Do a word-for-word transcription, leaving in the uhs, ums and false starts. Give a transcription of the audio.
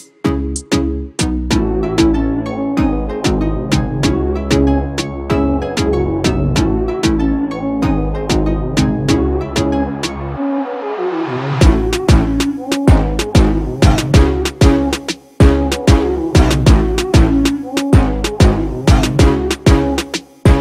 (no speech)